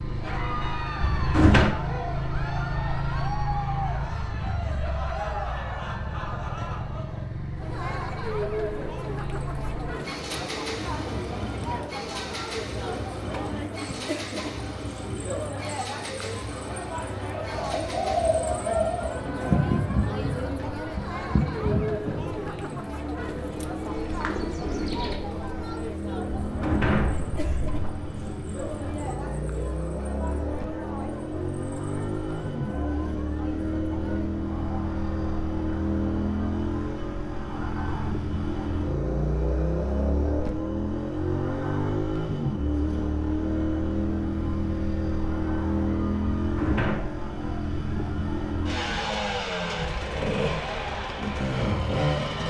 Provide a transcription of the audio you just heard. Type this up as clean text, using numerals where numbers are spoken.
(no speech)